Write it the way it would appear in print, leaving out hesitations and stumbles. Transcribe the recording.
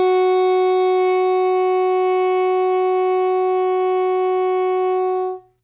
(no speech)